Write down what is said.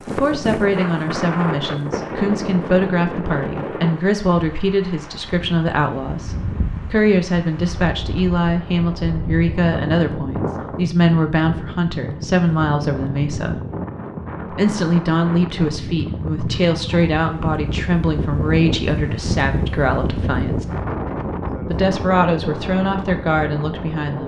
Before separating on our several missions, Coonskin photographed the party, and Griswold repeated his description of the outlaws. Couriers had been dispatched to Ely, Hamilton, Eureka, and other points. These men were bound for Hunter, 7 miles over the mesa. Instantly, Don leaped to his feet, and with tail straight out and body trembling from rage, he uttered a savage growl of defiance. The desperadoes were thrown off their guard and looked behind them.